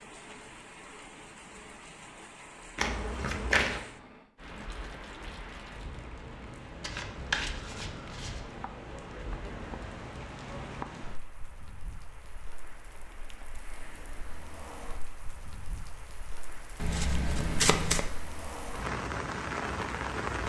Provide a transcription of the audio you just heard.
(no speech)